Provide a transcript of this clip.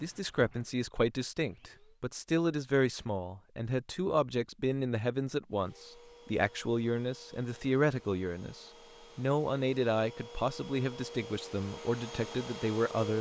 This discrepancy is quite distinct, but still it is very small, and had two objects been in the heavens at once, the actual Uranus and the theoretical Uranus, no unaided eye could possibly have distinguished them or detected that they were other